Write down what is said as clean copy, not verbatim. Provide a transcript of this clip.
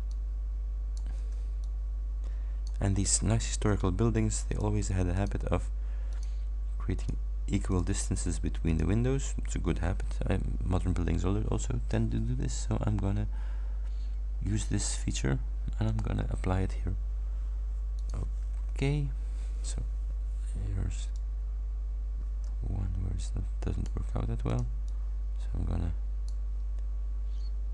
And these nice historical buildings, they always had a habit of creating equal distances between the windows. It's a good habit. Modern buildings also tend to do this, so I'm gonna use this feature and I'm gonna apply it here. Okay, so here's one where it doesn't work out that well, so I'm gonna